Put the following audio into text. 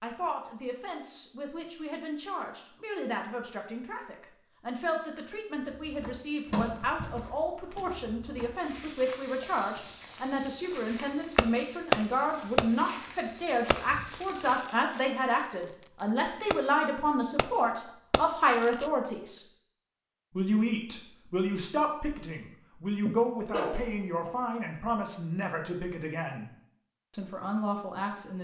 I thought the offence with which we had been charged merely that of obstructing traffic, and felt that the treatment that we had received was out of all proportion to the offence with which we were charged, and that the superintendent, the matron, and guards would not have dared to act towards us as they had acted, unless they relied upon the support of higher authorities. Will you eat? Will you stop picketing? Will you go without paying your fine and promise never to picket again? And for unlawful acts in the